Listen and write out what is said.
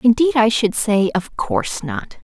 Indeed, I should say, of course not.